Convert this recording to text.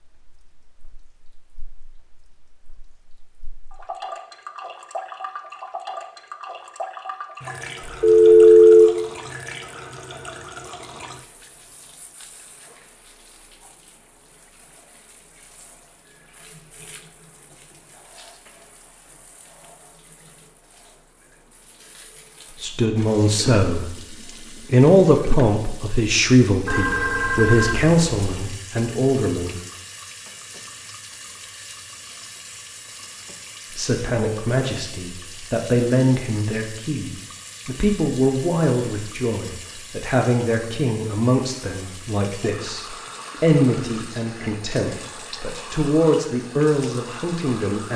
Stood Monceux, in all the pomp of his shrievalty, with his councilmen and aldermen. Satanic majesty, that they lend him their key. The people were wild with joy at having their king amongst them like this. Enmity and contempt, but towards the Earls of Huntingdon